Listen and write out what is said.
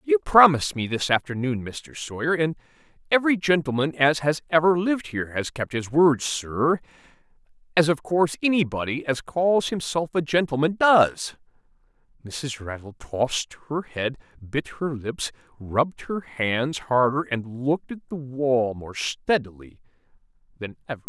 You promised me this afternoon, Mr. Sawyer, and every gentleman as has ever lived here has kept his word, sir, as of course anybody as calls himself a gentleman does." Mrs. Rattle tossed her head, bit her lips, rubbed her hands harder, and looked at the wall more steadily than ever.